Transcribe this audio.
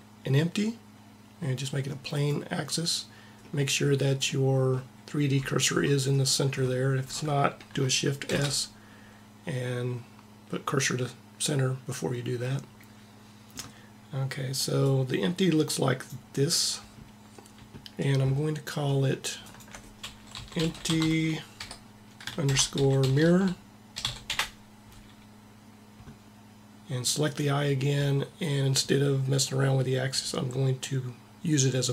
and empty, and just make it a plain axis. Make sure that your 3D cursor is in the center there. If it's not, do a Shift S and put cursor to center before you do that. Okay, so the empty looks like this, and I'm going to call it empty underscore mirror, and select the eye again, and instead of messing around with the axis, I'm going to use it as a